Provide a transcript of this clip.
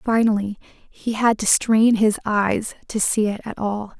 Finally, he had to strain his eyes to see it at all.